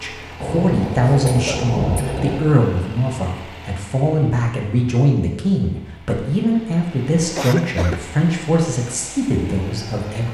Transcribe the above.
40,000 strong, the Earl of Norfolk had fallen back and rejoined the king, but even after this juncture, the French forces exceeded those of Edward